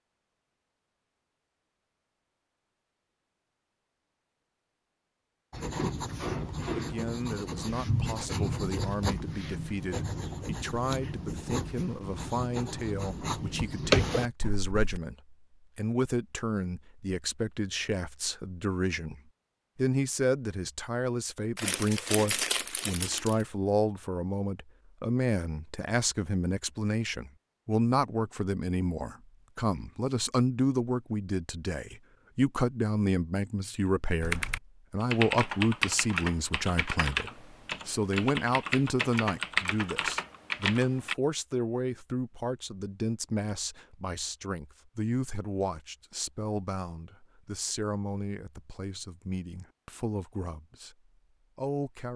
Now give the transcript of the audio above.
Again, that it was not possible for the army to be defeated, he tried to bethink him of a fine tale which he could take back to his regiment, and with it turn the expected shafts of derision. Then he said that his tireless fate would bring forth, when the strife lulled for a moment, a man to ask of him an explanation. "We'll not work for them any more. Come, let us undo the work we did today. You cut down the embankments you repaired, and I will uproot the seedlings which I planted." So they went out into the night to do this. The men forced their way through parts of the dense mass by strength. The youth had watched, spellbound, this ceremony at the place of meeting, full of grubs. "Oh,